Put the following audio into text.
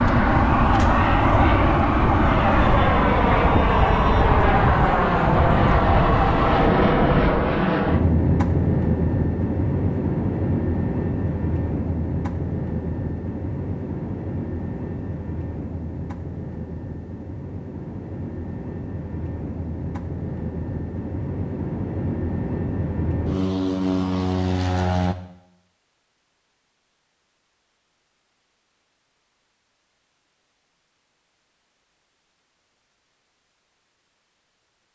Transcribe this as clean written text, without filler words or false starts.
(no speech)